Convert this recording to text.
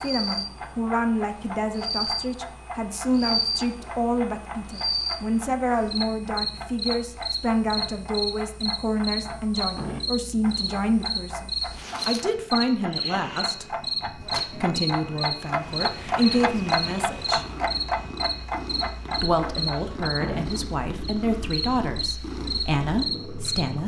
Philemon, who ran like a desert ostrich, had soon outstripped all but Peter, when several more dark figures sprang out of doorways and corners and joined, or seemed to join the person. "I did find him at last," continued Lord Fancourt, and gave him a message. Dwelt an old herd and his wife and their 3 daughters, Anna, Stana,